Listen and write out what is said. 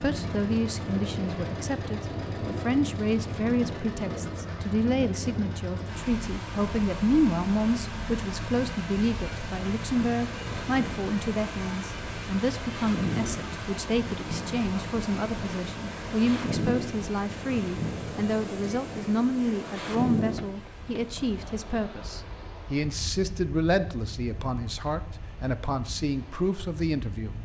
But though these conditions were accepted, the French raised various pretexts to delay the signature of the treaty, hoping that meanwhile Mons, which was closely beleaguered by Luxemburg, might fall into their hands, and thus become an asset which they could exchange for some other possession. William exposed his life freely, and though the result was nominally a drawn battle, he achieved his purpose. He insisted relentlessly upon his heart and upon seeing proofs of the interview.